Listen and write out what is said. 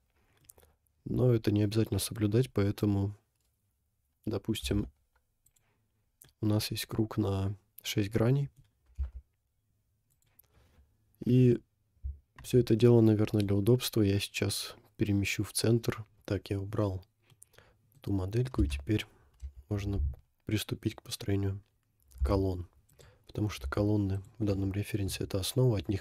Но это не обязательно соблюдать, поэтому, допустим, у нас есть круг на 6 граней. И все это дело, наверное, для удобства я сейчас перемещу в центр. Так, я убрал ту модельку, и теперь можно приступить к построению колонн. Потому что колонны в данном референсе — это основа, от них